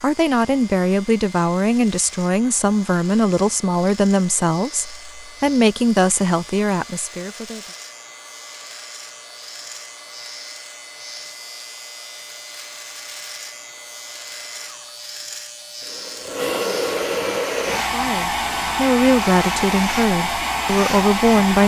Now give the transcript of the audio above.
Are they not invariably devouring and destroying some vermin a little smaller than themselves, and making thus a healthier atmosphere for their bodies? No real gratitude incurred. They were overborne by